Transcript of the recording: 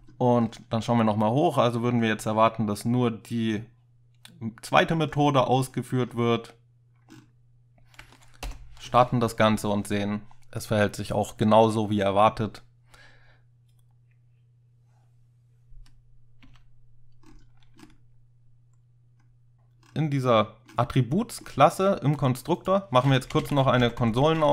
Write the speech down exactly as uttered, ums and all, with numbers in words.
Und dann schauen wir nochmal hoch. Also würden wir jetzt erwarten, dass nur die zweite Methode ausgeführt wird. Starten das Ganze und sehen, es verhält sich auch genauso wie erwartet. In dieser Attributsklasse im Konstruktor machen wir jetzt kurz noch eine Konsolenaufnahme.